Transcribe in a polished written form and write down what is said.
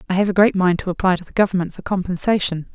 I have a great mind to apply to the government for compensation.